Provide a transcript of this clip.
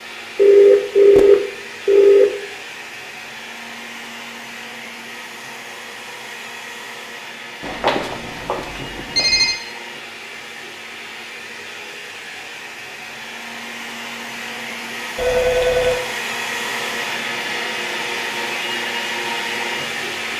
(no speech)